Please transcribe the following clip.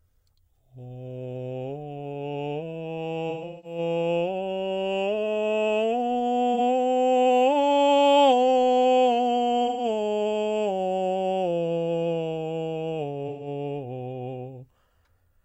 (no speech)